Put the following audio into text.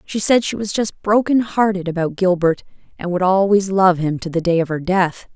She said she was just broken-hearted about Gilbert and would always love him to the day of her death.